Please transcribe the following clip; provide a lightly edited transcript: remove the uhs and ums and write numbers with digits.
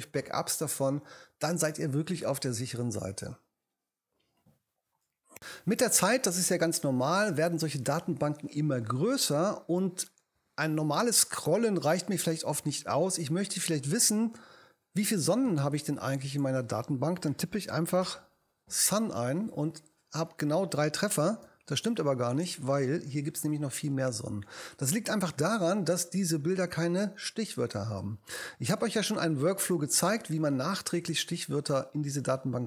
Backups davon, dann seid ihr wirklich auf der sicheren Seite. Mit der Zeit, das ist ja ganz normal, werden solche Datenbanken immer größer und ein normales Scrollen reicht mir vielleicht oft nicht aus. Ich möchte vielleicht wissen, wie viele Sonnen habe ich denn eigentlich in meiner Datenbank? Dann tippe ich einfach Sun ein und habe genau 3 Treffer. Das stimmt aber gar nicht, weil hier gibt es nämlich noch viel mehr Sonnen. Das liegt einfach daran, dass diese Bilder keine Stichwörter haben. Ich habe euch ja schon einen Workflow gezeigt, wie man nachträglich Stichwörter in diese Datenbank